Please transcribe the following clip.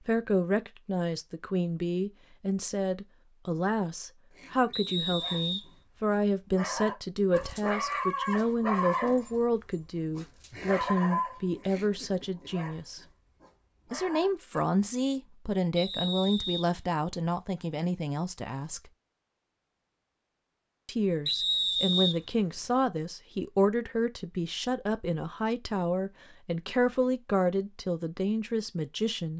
Ferko recognized the queen bee, and said, "Alas! how could you help me? For I have been set to do a task which no one in the whole world could do, let him be ever such a genius." "Is her name Phronsie?" put in Dick, unwilling to be left out, and not thinking of anything else to ask. Tears, and when the king saw this, he ordered her to be shut up in a high tower, and carefully guarded till the dangerous magician